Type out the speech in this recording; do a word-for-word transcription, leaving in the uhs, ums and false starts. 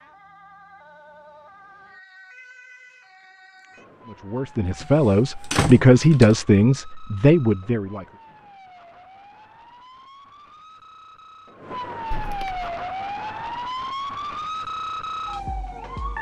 Much worse than his fellows because he does things they would very likely.